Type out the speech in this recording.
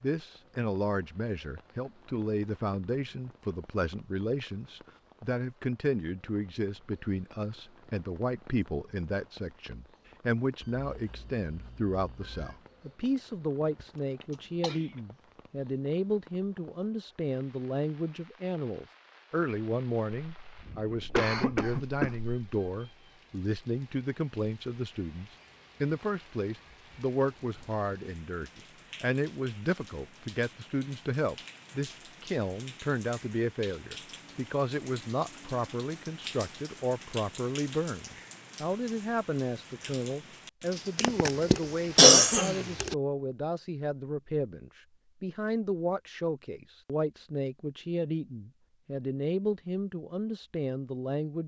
This, in a large measure, helped to lay the foundation for the pleasant relations that have continued to exist between us and the white people in that section, and which now extend throughout the South. A piece of the white snake which he had eaten had enabled him to understand the language of animals. Early one morning, I was standing near the dining room door, listening to the complaints of the students. In the first place, the work was hard and dirty, and it was difficult to get the students to help. This kiln turned out to be a failure because it was not properly constructed or properly burned. How did it happen? Asked the colonel, as the jeweler led the way to the part of the store where Darcy had the repair bench. Behind the watch showcase, the white snake which he had eaten had enabled him to understand the language